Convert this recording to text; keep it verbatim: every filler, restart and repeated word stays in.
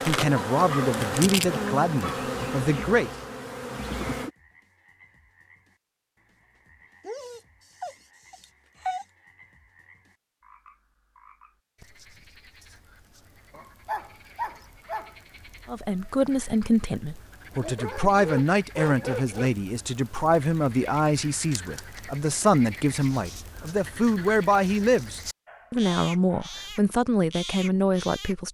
who can have robbed it of the beauty that gladdened it, of the great. Of and goodness and contentment. For to deprive a knight-errant of his lady is to deprive him of the eyes he sees with, of the sun that gives him light, of the food whereby he lives. An hour or more, when suddenly there came a noise like people's